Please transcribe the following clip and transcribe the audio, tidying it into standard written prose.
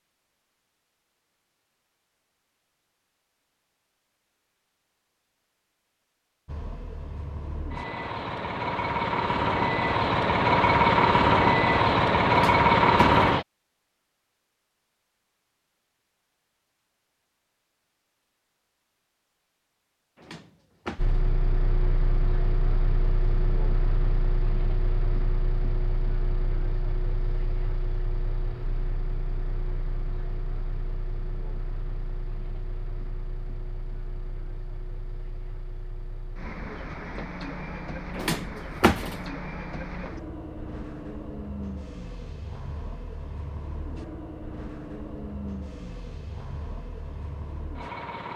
(no speech)